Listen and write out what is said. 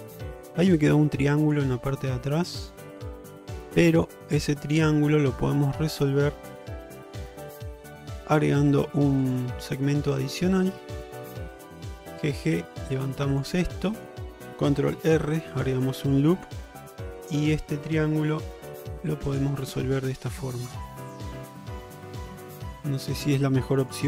Ahí me quedó un triángulo en la parte de atrás, pero ese triángulo lo podemos resolver agregando un segmento adicional. GG, levantamos esto, control R, agregamos un loop y este triángulo lo podemos resolver de esta forma. No sé si es la mejor opción.